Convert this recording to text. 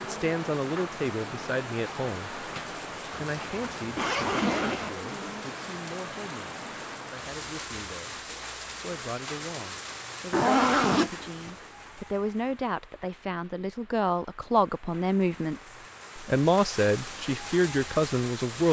It stands on a little table beside me at home, and I fancied that the atmosphere would seem more homely if I had it with me there, so I brought it along." They were very kind to Jean, but there was no doubt that they found the little girl a clog upon their movements. "And Ma said she feared your cousin was a